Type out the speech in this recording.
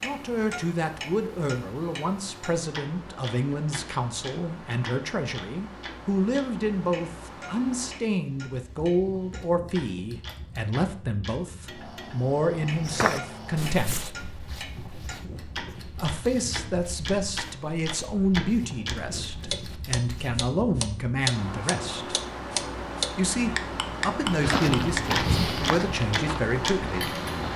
Daughter to that good Earl, once President of England's Council and her Treasury, who lived in both unstained with gold or fee, and left them both more in himself content. A face that's best by its own beauty dressed, and can alone command the rest. You see, up in those hilly districts, weather changes very quickly.